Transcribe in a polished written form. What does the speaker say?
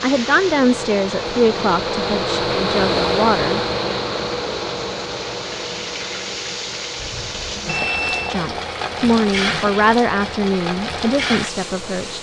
I had gone downstairs at 3 o'clock to fetch a jug of water. Jump. Morning, or rather afternoon, a different step approached.